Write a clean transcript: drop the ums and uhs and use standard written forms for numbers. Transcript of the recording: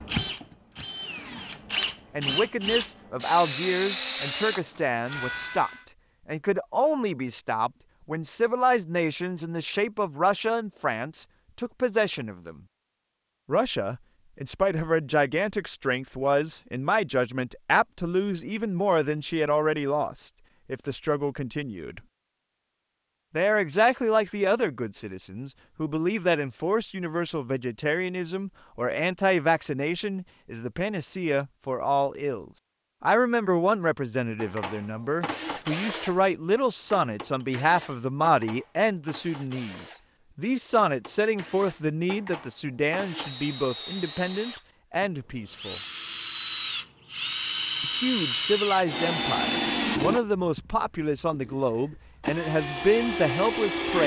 and wickedness of Algiers and Turkestan was stopped, and could only be stopped when civilized nations in the shape of Russia and France took possession of them. Russia, in spite of her gigantic strength, was, in my judgment, apt to lose even more than she had already lost, if the struggle continued. They are exactly like the other good citizens who believe that enforced universal vegetarianism or anti-vaccination is the panacea for all ills. I remember one representative of their number who used to write little sonnets on behalf of the Mahdi and the Sudanese. These sonnets setting forth the need that the Sudan should be both independent and peaceful. A huge civilized empire, one of the most populous on the globe, and it has been the helpless prey